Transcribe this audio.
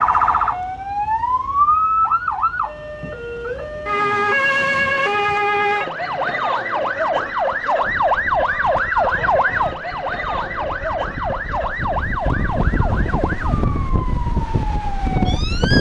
(no speech)